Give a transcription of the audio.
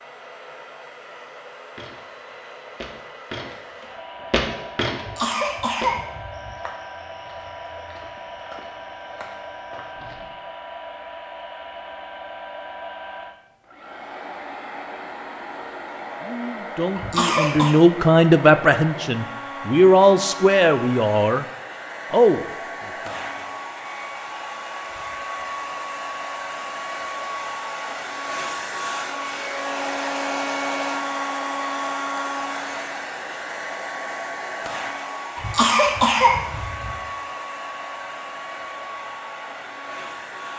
Don't be under no kind of apprehension. We're all square, we are. Oh!